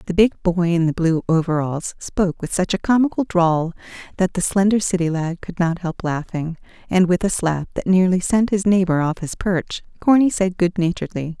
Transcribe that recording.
The big boy in the blue overalls spoke with such a comical drawl that the slender city lad could not help laughing, and with a slap that nearly sent his neighbor off his perch, Corny said good-naturedly,